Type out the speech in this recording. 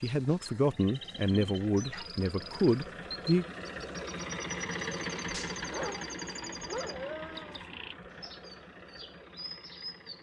She had not forgotten, and never would, never could, the...